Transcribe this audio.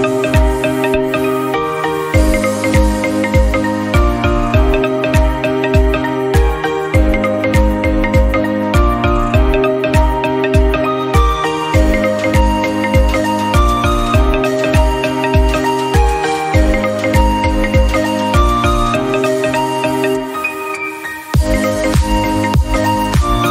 (no speech)